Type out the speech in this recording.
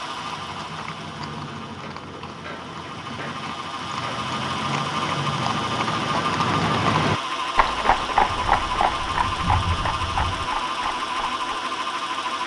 (no speech)